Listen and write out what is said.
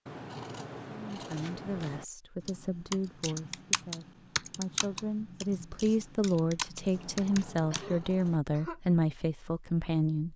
Turning again to the rest with a subdued voice, he said, "My children, it has pleased the Lord to take to himself your dear mother and my faithful companion.